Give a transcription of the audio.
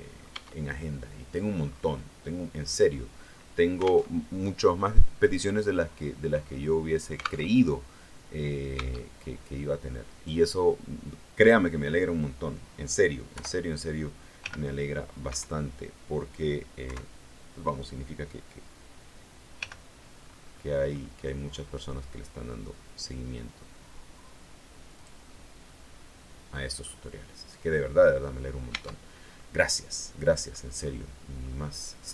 en agenda. Y tengo un montón, en serio, tengo muchas más peticiones de las que yo hubiese creído que iba a tener. Y eso, créame que me alegra un montón, en serio, me alegra bastante, porque vamos, significa que hay muchas personas que le están dando seguimiento a estos tutoriales. Así que de verdad me alegra un montón. Gracias, en serio, mi más